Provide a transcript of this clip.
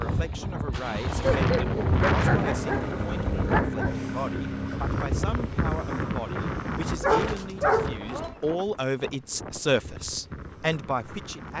reflection of a raised pendant caused by a single point on a reflecting body, but by some power of the body which is evenly diffused all over its surface, and by which it